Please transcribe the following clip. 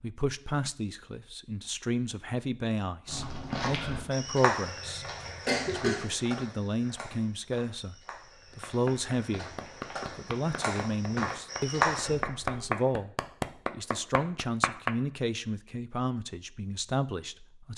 We pushed past these cliffs into streams of heavy bay ice, making fair progress. As we proceeded, the lanes became scarcer, the flows heavier, but the latter remained loose. The favourable circumstance of all is the strong chance of communication with Cape Armitage being established at